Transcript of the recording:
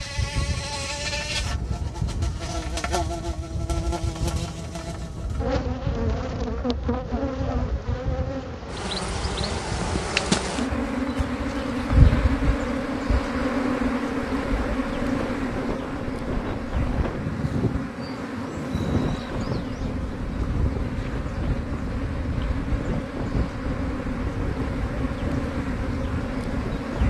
(no speech)